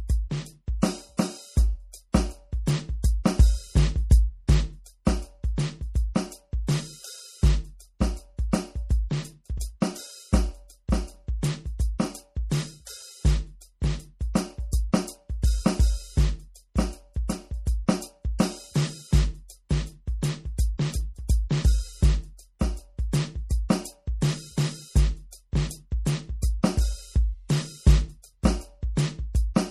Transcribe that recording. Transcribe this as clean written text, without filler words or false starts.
(no speech)